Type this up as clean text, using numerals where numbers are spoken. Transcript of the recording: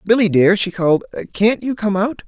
"Billy dear," she called, "can't you come out?"